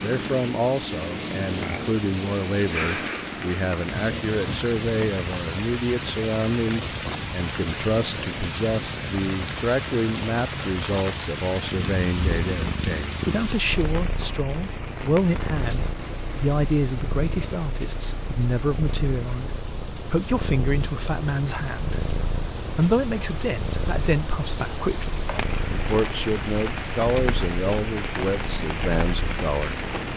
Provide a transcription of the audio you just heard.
They're from also, and including more labor, we have an accurate survey of our immediate surroundings and can trust to possess the correctly mapped results of all surveying data obtained. Without a sure, strong, well-knit hand, the ideas of the greatest artists would never have materialised. Poke your finger into a fat man's hand, and though it makes a dent, that dent puffs back quickly. Reports should note colors and relative widths of bands of color.